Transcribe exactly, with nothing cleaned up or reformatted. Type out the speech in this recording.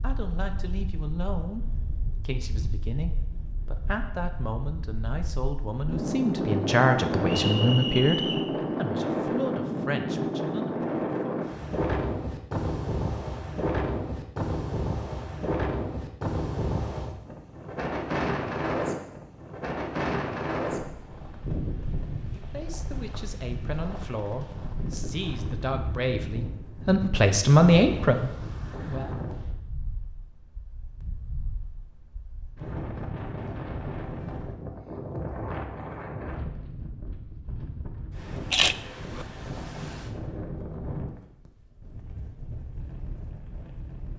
I don't like to leave you alone, Katie was beginning, but at that moment a nice old woman who seemed to be in charge of the waiting room appeared, and with a flood of French which none of placed the witch's apron on the floor, seized the dog bravely, and placed him on the apron. Well,